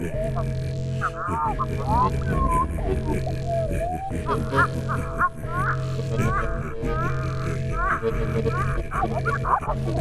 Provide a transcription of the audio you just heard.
(no speech)